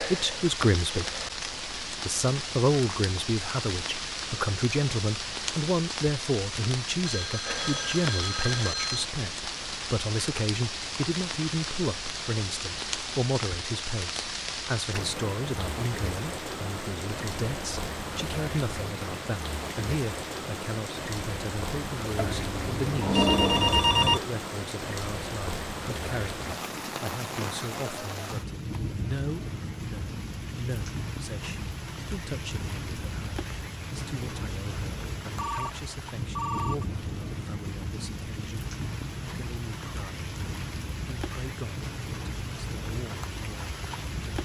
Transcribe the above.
It was Grimsby, the son of old Grimsby of Hatherwich, a country gentleman, and one, therefore, to whom Cheesacre would generally pay much respect. But on this occasion he did not even pull up for an instant, or moderate his pace. As for his stories about Lincoln and his little debts, she cared nothing about that, and here I cannot do better than quote the words of the niece of the private records of her aunt's life and character. I have been so often indebted. No, said she, still touching him with her hand, as to what I owe her, and the anxious affection involved in the family on this occasion gave me pride, and pray God to keep us the war.